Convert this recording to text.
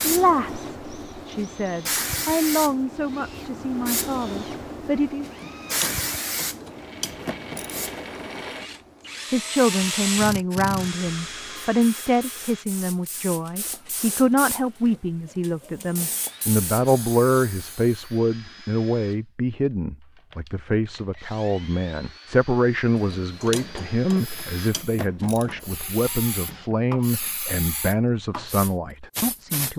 "Alas," she said, "I long so much to see my father, but if you..." His children came running round him, but instead of kissing them with joy, he could not help weeping as he looked at them. In the battle blur, his face would, in a way, be hidden, like the face of a cowled man. Separation was as great to him as if they had marched with weapons of flame and banners of sunlight. Don't seem to